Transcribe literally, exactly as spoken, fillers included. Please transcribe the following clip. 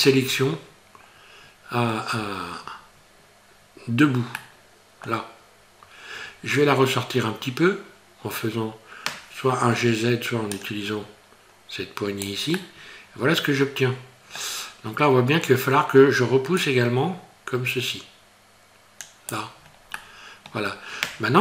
sélection à, à debout, là. Je vais la ressortir un petit peu en faisant soit un G Z, soit en utilisant cette poignée ici. Voilà ce que j'obtiens. Donc là, on voit bien qu'il va falloir que je repousse également comme ceci. Là. Voilà. Maintenant,